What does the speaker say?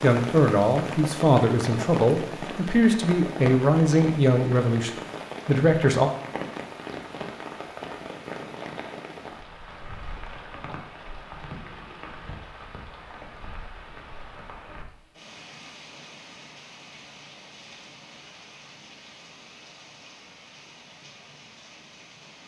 Young Urnal, whose father is in trouble, appears to be a rising young revolution. The director's office.